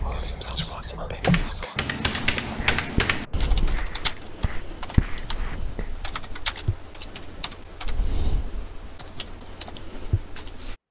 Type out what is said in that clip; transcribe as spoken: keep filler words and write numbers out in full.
(no speech)